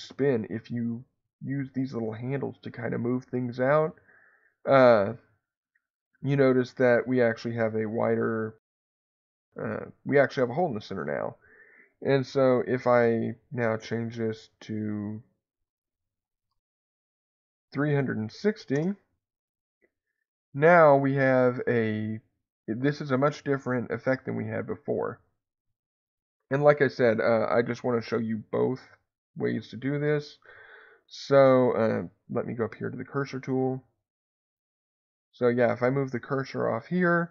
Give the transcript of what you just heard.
spin if you use these little handles to kind of move things out. You notice that we actually have a wider, we actually have a hole in the center now. And so if I now change this to 360, now we have this is a much different effect than we had before. And like I said, I just want to show you both ways to do this. So let me go up here to the cursor tool. So yeah, if I move the cursor off here,